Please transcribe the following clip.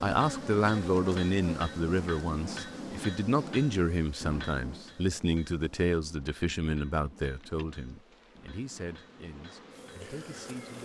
I asked the landlord of an inn up the river once if it did not injure him sometimes, listening to the tales that the fishermen about there told him. And he said, "Inns, and take a seat."